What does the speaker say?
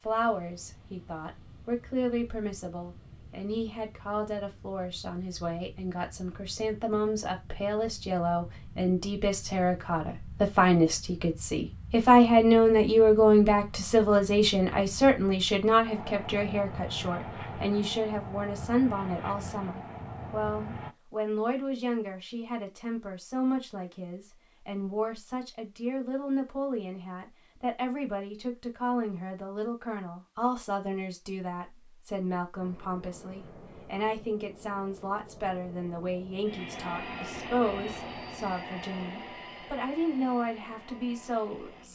Flowers, he thought, were clearly permissible, and he had called at a florist's on his way and got some chrysanthemums of palest yellow and deepest terra cotta, the finest he could see. "If I had known that you were going back to civilization, I certainly should not have kept your hair cut short, and you should have worn a sunbonnet all summer." Well, when Lloyd was younger she had a temper so much like his, and wore such a dear little Napoleon hat, that everybody took to calling her the Little Colonel. "All Southerners do that," said Malcolm, pompously, "and I think it sounds lots better than the way Yankees talk, I s'pose," sobbed Virginia. "But I didn't know I'd have to be so